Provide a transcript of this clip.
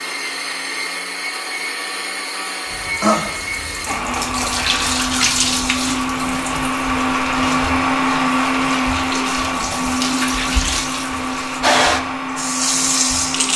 (no speech)